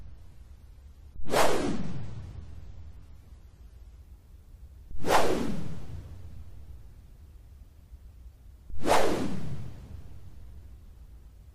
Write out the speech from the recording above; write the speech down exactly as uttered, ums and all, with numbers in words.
(no speech)